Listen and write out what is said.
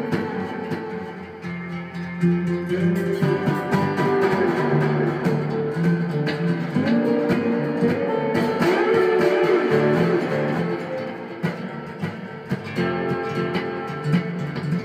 (no speech)